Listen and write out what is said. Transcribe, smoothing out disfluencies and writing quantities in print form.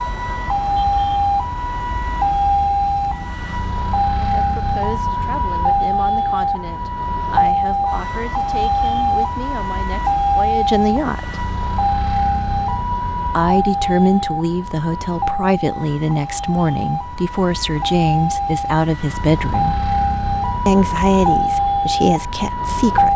I have proposed traveling with him on the continent. I have offered to take him with me on my next voyage in the yacht. I determined to leave the hotel privately the next morning, before Sir James is out of his bedroom. Anxieties which he has kept secret